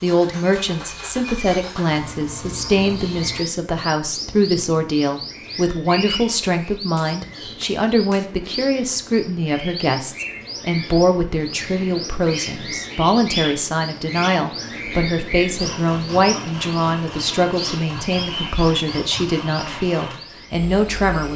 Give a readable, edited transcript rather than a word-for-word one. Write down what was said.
The old merchant's sympathetic glances sustained the mistress of the house through this ordeal. With wonderful strength of mind, she underwent the curious scrutiny of her guests, and bore with their trivial prosings. Voluntary sign of denial, but her face had grown white and drawn with the struggle to maintain the composure that she did not feel, and no tremor